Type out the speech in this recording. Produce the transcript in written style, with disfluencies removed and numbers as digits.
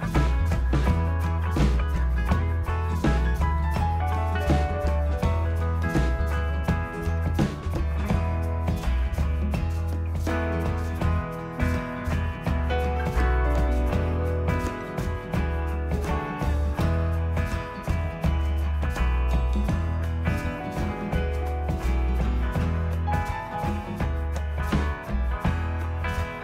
(no speech)